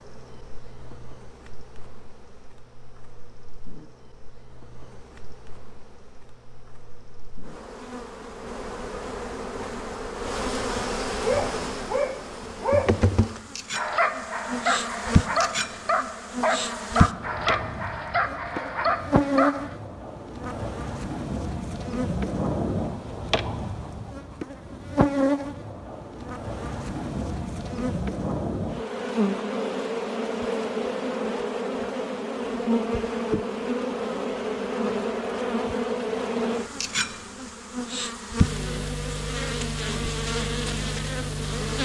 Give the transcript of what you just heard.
(no speech)